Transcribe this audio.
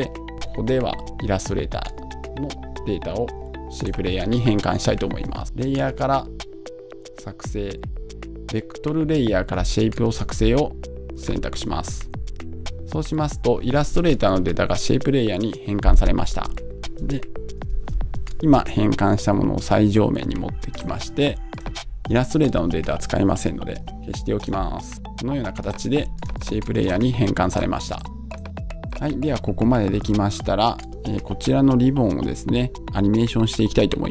ここではイラストレーターのデータをシェイプレイヤーに変換したいと思います。レイヤーから作成、ベクトルレイヤーからシェイプを作成を選択します。そうしますと、イラストレーターのデータがシェイプレイヤーに変換されました。で、今変換したものを最上面に持ってきまして、イラストレーターのデータは使いませんので消しておきます。このような形でシェイプレイヤーに変換されました。はい、ではここまでできましたら、こちらのリボンをですね、アニメーションしていきたいと思います。